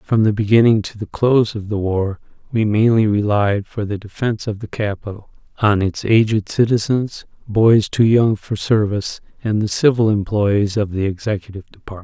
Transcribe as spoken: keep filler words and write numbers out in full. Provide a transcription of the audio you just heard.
From the beginning to the close of the war, we mainly relied for the defense of the capital on its aged citizens, boys too young for service, and the civil employees of the executive department.